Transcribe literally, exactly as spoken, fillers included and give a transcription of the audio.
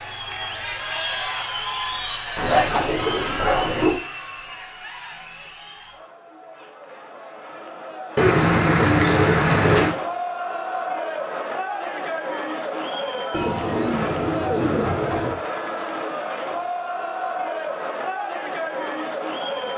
(no speech)